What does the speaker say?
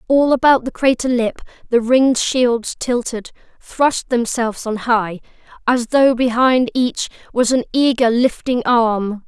All about the crater lip, the ringed shields tilted, thrust themselves on high, as though behind each was an eager lifting arm.